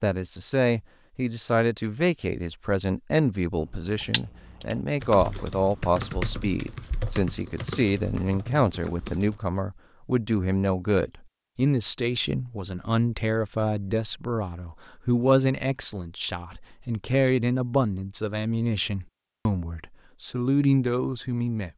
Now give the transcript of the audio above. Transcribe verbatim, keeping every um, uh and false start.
That is to say, he decided to vacate his present enviable position and make off with all possible speed, since he could see that an encounter with the newcomer would do him no good. In the station was an unterrified desperado who was an excellent shot and carried an abundance of ammunition. Homeward, saluting those whom he met